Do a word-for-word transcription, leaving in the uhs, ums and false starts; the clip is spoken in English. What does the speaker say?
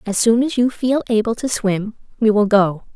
As soon as you feel able to swim, we will go.